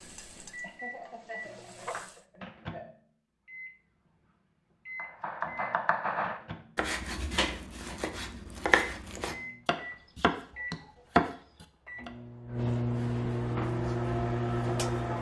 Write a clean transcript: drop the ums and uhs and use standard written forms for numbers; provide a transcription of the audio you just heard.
(no speech)